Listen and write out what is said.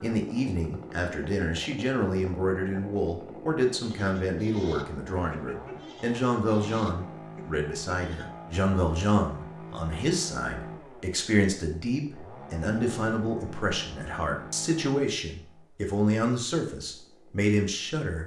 In the evening, after dinner, she generally embroidered in wool or did some convent needlework in the drawing room, and Jean Valjean read beside her. Jean Valjean, on his side, experienced a deep and undefinable oppression at heart. The situation, if only on the surface, made him shudder